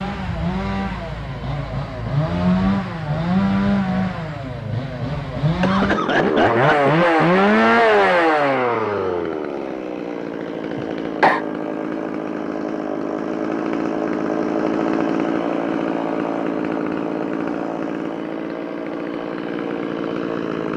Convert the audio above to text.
(no speech)